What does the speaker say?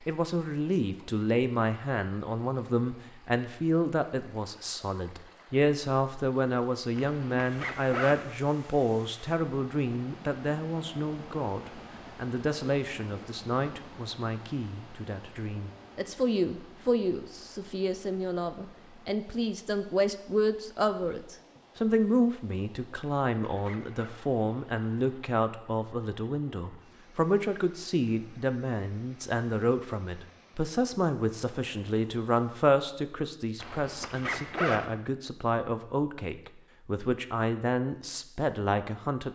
It was a relief to lay my hand on one of them and feel that it was solid. Years after, when I was a young man, I read Jean Paul's terrible dream that there was no God, and the desolation of this night was my key to that dream. It's for you, Sofia Semyonova, and please don't waste words over it. Something moved me to climb on the form and look out of a little window, from which I could see the manse and the road from it. Possess my wits sufficiently to run first to Christie's Press and secure a good supply of oatcake, with which I then sped like a hunted